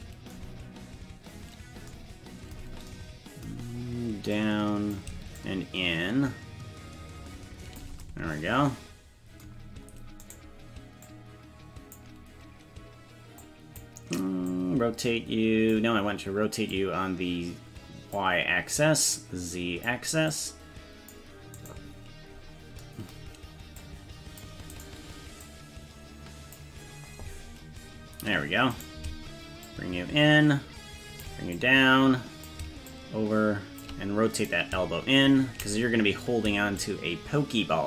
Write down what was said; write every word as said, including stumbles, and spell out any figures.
Down and in. There we go. Mm, rotate you. No, I want to rotate you on the y-axis, z-axis. There we go. Bring you in, bring you down, over, and rotate that elbow in, because you're going to be holding on to a Pokeball.